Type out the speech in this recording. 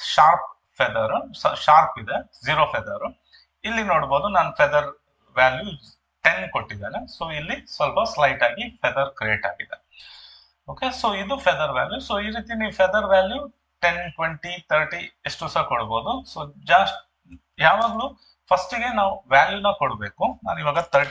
Sharp feather, sharp ಇದೆ, 0 feather. ಇಲ್ಲಿ ನೋಡಬಹುದು ನಾನು ಫೆದರ್ ವ್ಯಾಲ್ಯೂ 10 ಕೊಟ್ಟಿದ್ದೇನೆ. ಸೊ ಇಲ್ಲಿ ಸ್ವಲ್ಪ ಸ್ಲೈಟ್ ಆಗಿ ಫೆದರ್ ಕ್ರಿಯೇಟ್ ಆಗಿದೆ. ಓಕೆ, ಸೊ ಇದು ಫೆದರ್ ವ್ಯಾಲ್ಯೂ. ಸೊ ಈ ರೀತಿ ನೀವು ಫೆದರ್ ವ್ಯಾಲ್ಯೂ 10, 20, 30 ಎಷ್ಟು ಸಹ ಕೊಡ್ಬೋದು. ಸೊ ಯಾವಾಗ್ಲೂ ಫಸ್ಟ್ ಗೆ ನಾವು ವ್ಯಾಲ್ಯೂನ ಕೊಡಬೇಕು. ನಾನು ಇವಾಗ 30